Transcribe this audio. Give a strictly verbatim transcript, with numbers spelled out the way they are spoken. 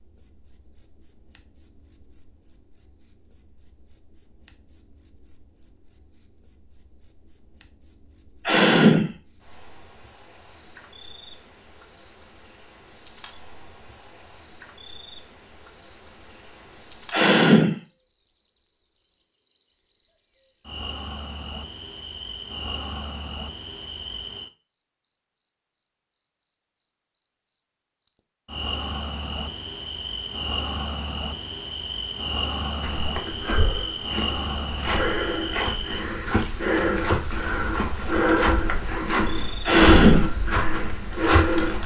(no speech)